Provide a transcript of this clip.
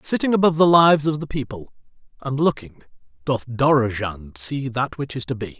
sitting above the lives of the people, and looking, doth Dorigen see that which is to be.